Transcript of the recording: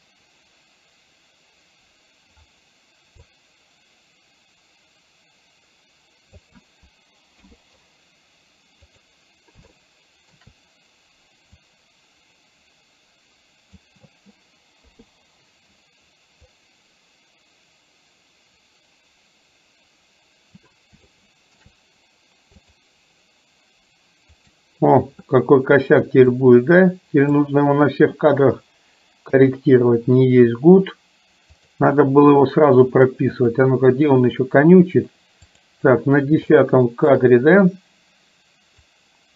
О, какой косяк теперь будет, да? Теперь нужно его на всех кадрах корректировать. Не есть гуд. Надо было его сразу прописывать. А ну-ка, где он еще конючит? Так, на 10-м кадре, да?